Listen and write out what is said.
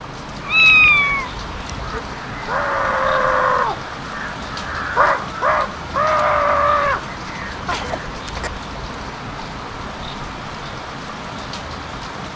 (no speech)